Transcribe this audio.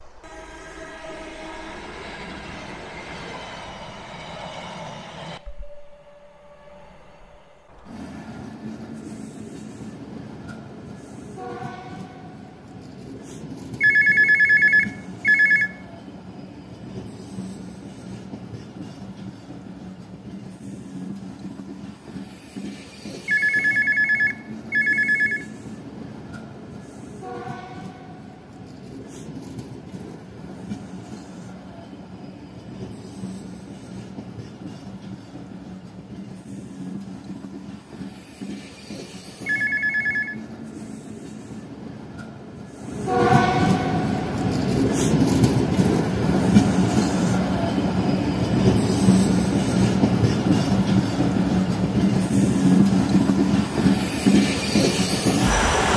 (no speech)